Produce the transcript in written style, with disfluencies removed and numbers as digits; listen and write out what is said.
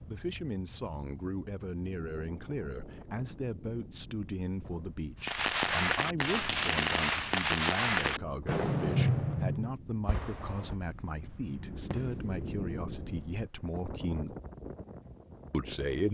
The fishermen's song grew ever nearer and clearer as their boat stood in for the beach, and I would have gone down to see them land their cargo of fish, had not the microcosm at my feet stirred my curiosity yet more keenly. Would say